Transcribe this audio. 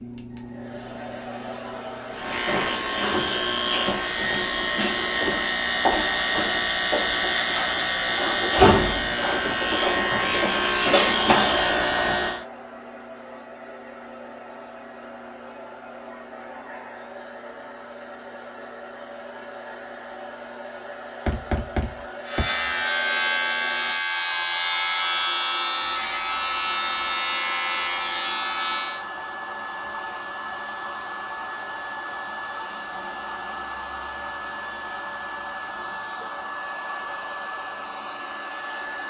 (no speech)